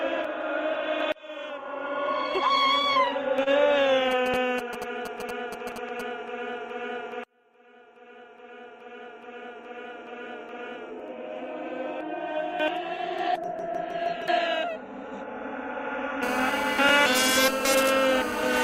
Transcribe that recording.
(no speech)